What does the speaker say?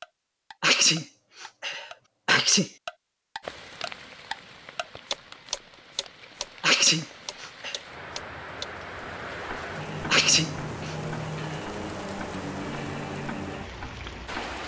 Action. Action. Action. Action.